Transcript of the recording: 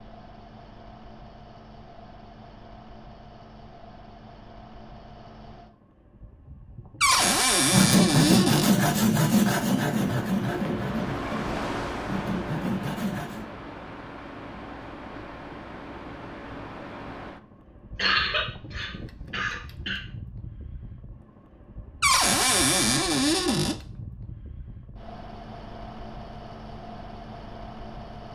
(no speech)